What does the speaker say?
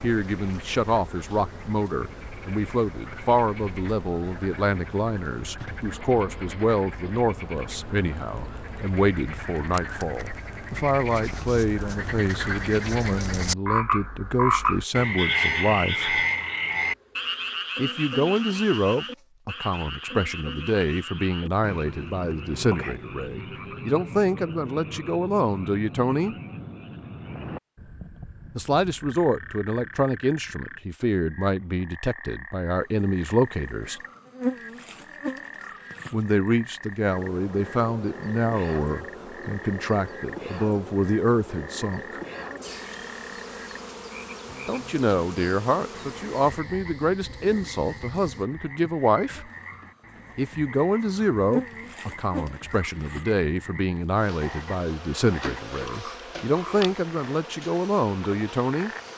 Here Gibbon shut off his rocket motor, and we floated far above the level of the Atlantic liners, whose course was well to the north of us, anyhow, and waited for nightfall. The firelight played on the face of the dead woman and lent it a ghostly semblance of life. If you go into zero, a common expression of the day for being annihilated by the disintegrator ray, you don't think I'm going to let you go alone, do you, Tony? The slightest resort to an electronic instrument, he feared, might be detected by our enemy's locators. When they reached the gallery, they found it narrower and contracted above where the earth had sunk. Don't you know, dear heart, that you offered me the greatest insult a husband could give a wife? If you go into zero, a common expression of the day for being annihilated by the disintegrator ray, you don't think I'm going to let you go alone, do you, Tony?